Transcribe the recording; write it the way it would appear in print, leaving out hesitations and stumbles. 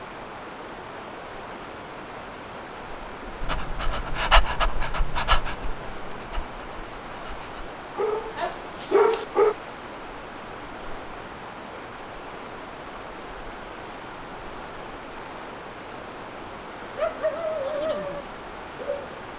(no speech)